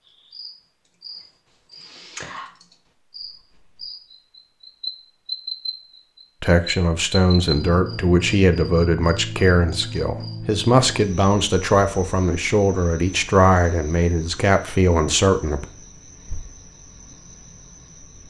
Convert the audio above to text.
Protection of stones and dirt, to which he had devoted much care and skill. His musket bounced a trifle from his shoulder at each stride and made his cap feel uncertain.